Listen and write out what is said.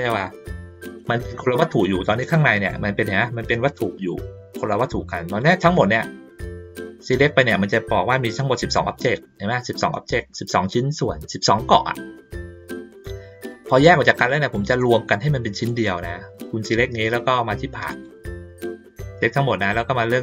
ป่ะมันคนละวัตถุอยู่ตอนนี้ข้างในเนี่ยมันเป็นมันเป็นวัตถุอยู่คนละวัตถุกันตอนนี้ทั้งหมดเนี่ย select ไปเนี่ยมันจะบอกว่ามีทั้งหมด12 object เห็นไหม12 object 12ชิ้นส่วน12เกาะพอแยกออกจากกันแล้วเนี่ยผมจะรวมกันให้มันเป็นชิ้นเดียวนะคุณ select นี้แล้วก็มาที่ผ่านเล็กทั้งหมดนะแล้วก็มาเลือก